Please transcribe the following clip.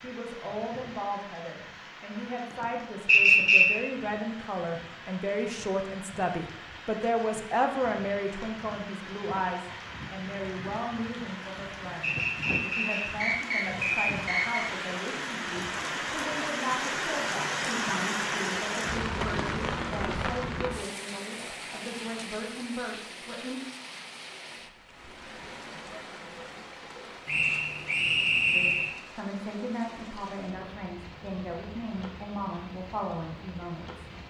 He was old and bald-headed, and he had side whiskers that were very red in color and very short and stubby. But there was ever a merry twinkle in his blue eyes, and Mary well knew him for her friend. If he had planted him at the side of the house as they used to do, they would not have killed that sometimes and so originally of the great Bert and Bert written. Come and say goodnight to Papa and our friends. Then go with me, and Mama will follow in a few moments.